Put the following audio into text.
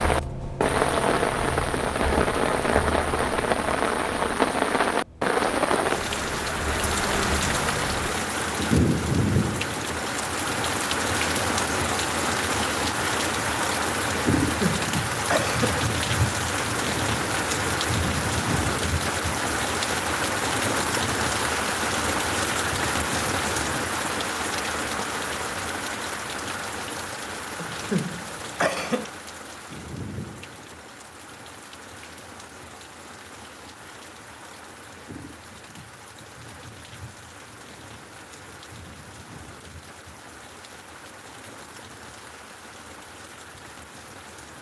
(no speech)